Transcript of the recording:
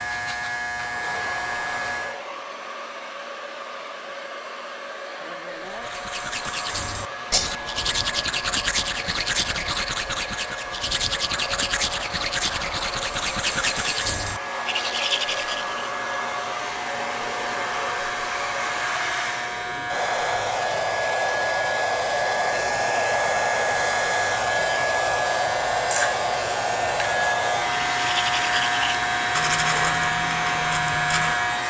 (no speech)